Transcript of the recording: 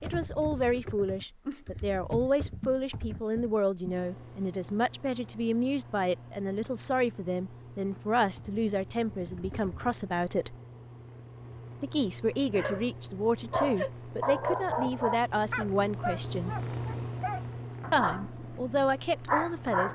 It was all very foolish, but there are always foolish people in the world, you know, and it is much better to be amused by it and a little sorry for them than for us to lose our tempers and become cross about it. The geese were eager to reach the water too, but they could not leave without asking one question. Although I kept all the feathers